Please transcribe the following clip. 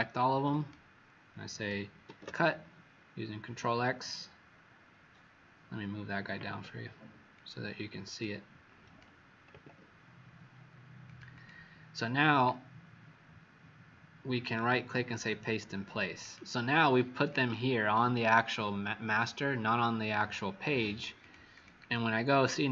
select all of them. I say cut using Control X. Let me move that guy down for you so that you can see it. So now we can right click and say paste in place. So now we've put them here on the actual master, not on the actual page. And when I go see